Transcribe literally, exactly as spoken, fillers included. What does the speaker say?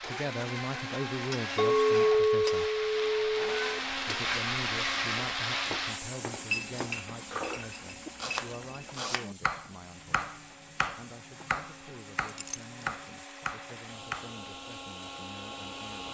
Together we might have overruled the obstinate professor. If it were needed, we might perhaps have compelled him to regain the heights of Snowfell. You are right in doing this, my uncle, and I should quite approve of your determination if there were not a danger threatening us nearer and nearer.